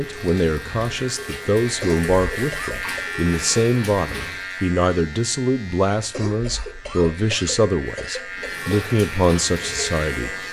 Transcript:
when they are cautious that those who embark with them in the same body be neither dissolute blasphemers nor vicious otherwise, looking upon such society